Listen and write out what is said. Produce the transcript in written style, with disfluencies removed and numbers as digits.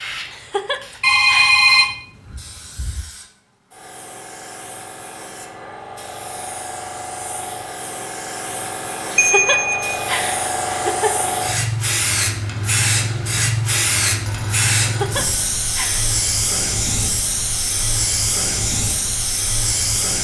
(no speech)